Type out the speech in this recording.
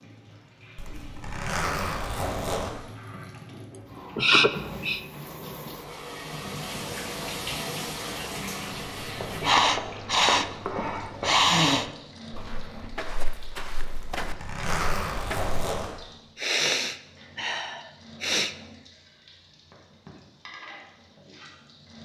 (no speech)